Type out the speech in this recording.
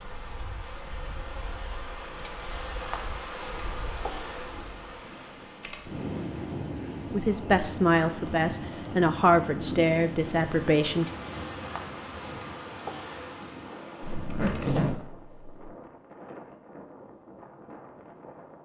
With his best smile for Bess and a Harvard stare of disapprobation.